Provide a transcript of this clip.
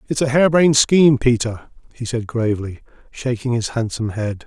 "It's a harebrained scheme, Peter," he said gravely, shaking his handsome head.